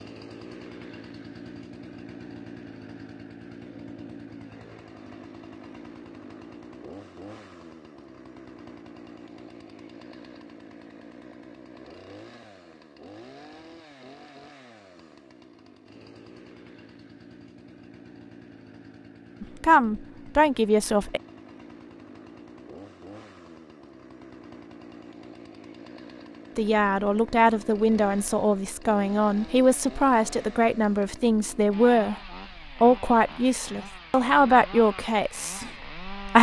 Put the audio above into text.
Come, don't give yourself... the yard or looked out of the window and saw all this going on, he was surprised at the great number of things there were, all quite useless. Well, how about your case?